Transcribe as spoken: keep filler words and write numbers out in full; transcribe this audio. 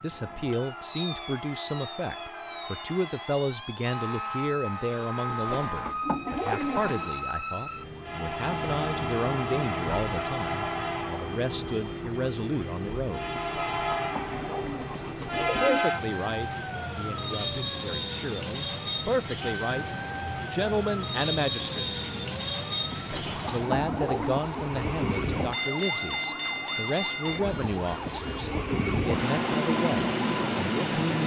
This appeal seemed to produce some effect, for two of the fellows began to look here and there among the lumber, half-heartedly, I thought, and with half an eye to their own danger all the time, while the rest stood irresolute on the road. "Perfectly right," he interrupted very cheerily. "Perfectly right. Gentleman and a magistrate." It was a lad that had gone from the hamlet to Doctor Livesey's. The rest were revenue officers, whom he had met by the way, and with whom he